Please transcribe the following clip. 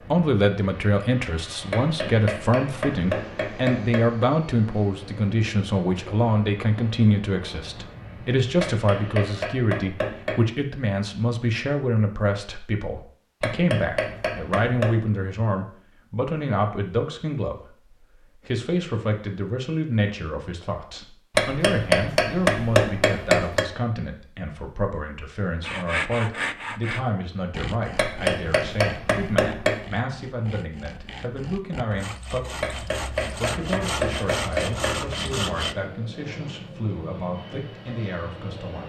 Only let the material interests once get a firm footing, and they are bound to impose the conditions on which alone they can continue to exist. It is justified because the security which it demands must be shared with an oppressed people. He came back, a riding whip under his arm, buttoning up a dogskin glove. His face reflected the resolute nature of his thoughts. On the other hand, Europe must be kept out of this continent, and for proper interference on our part, the time is not yet right. I dare say, big man, massive and benignant, have been looking around thoughtfully. But he developed a short silence, just to remark that concessions flew about thick in the air of Castellano.